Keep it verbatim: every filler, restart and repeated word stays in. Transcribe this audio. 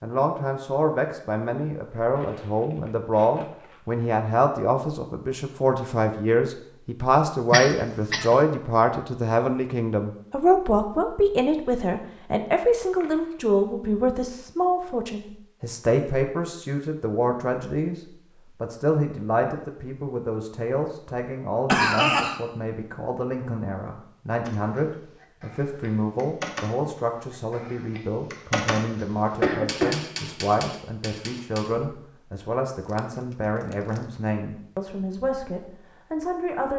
and long-time sore vexed by many a peril at home and abroad, when he had held the office of a bishop forty-five years, he passed away, and with joy departed to the heavenly kingdom. A rope walk won't be in it with her, and every single little jewel will be worth a small fortune. His state papers suited the war tragedies, but still he delighted the people with those tales, tagging all the events of what may be called the Lincoln era. nineteen hundred, a fifth removal, the whole structure solidly rebuilt, containing the martyr President, his wife, and their three children, as well as the grandson bearing Abraham's name. From his waistcoat, and sundry other